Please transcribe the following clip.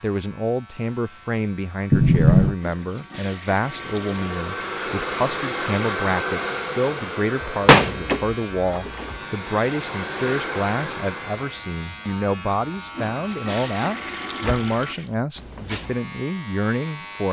There was an old tambour frame behind her chair, I remember, and a vast oval mirror, with clustered candle brackets, filled the greater part of the further wall. The brightest and clearest glass I've ever seen. You know bodies found and all that? The young Martian asked diffidently, yearning for